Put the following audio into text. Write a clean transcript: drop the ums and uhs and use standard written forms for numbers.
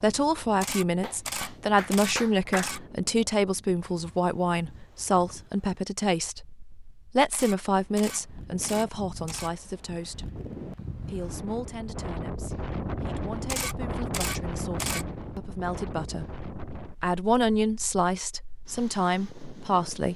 Let all fry a few minutes, then add the mushroom liquor and 2 tablespoonfuls of white wine, salt and pepper to taste. Let simmer 5 minutes and serve hot on slices of toast. Peel small tender turnips. Heat 1 tablespoonful of butter in a saucepan, a cup of melted butter. Add 1 onion sliced, some thyme, parsley,